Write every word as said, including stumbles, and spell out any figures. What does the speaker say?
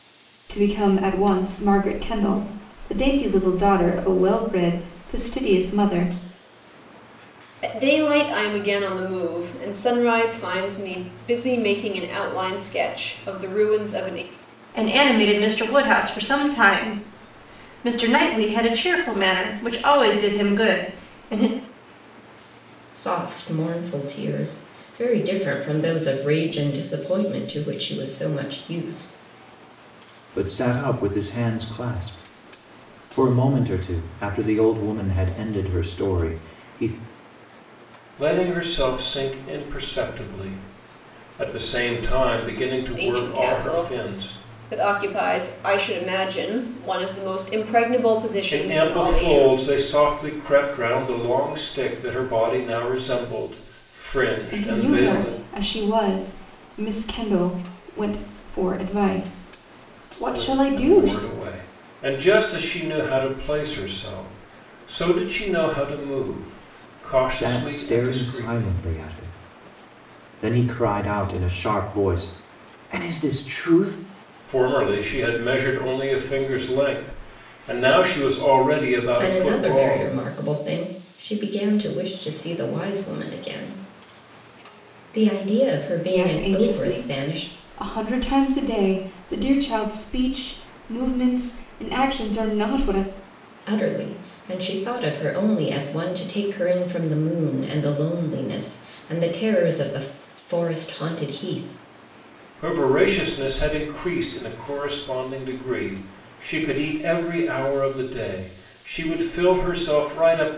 to become at once Margaret Kendall, the dainty little daughter of a well-bred, fastidious mother. At daylight I am again on the move, and sunrise finds me busy making an outline sketch of the ruins of an... and animated Mister Woodhouse for some time. Mister Knightley had a cheerful manner, which always did him good, and it... Soft, mournful tears, very different from those of rage and disappointment to which he was so much used. But sat up with his hands clasped. For a moment or two, after the old woman had ended her story, he... letting herself sink imperceptibly, at the same time beginning to work all her fins. That occupies, I should imagine, one of the most impregnable positions in ample of all folds Asia. They softly crept round the long stick that her body now resembled, fringed and, and veiled. Her, as she was, Miss Kendall went for advice. What shall I do? Away. And just as she knew how to place herself, so did she know how to move, cautiously staring silently at her. Then he cried out in a sharp voice, "And is this truth?" Formerly she had measured only a finger's length, and now she was already about and a foot long. And another very remarkable thing, she began to wish to see the wise woman again. The idea of her being an ogress vanished. A hundred times a day, the dear child's speech, movements, and actions are not what I... Utterly, and she thought of her only as one to take her in from the moon and the loneliness and the terrors of the forest-haunted heath. Her voraciousness had increased in a corresponding degree. She could eat every hour of the day. She would fill herself right up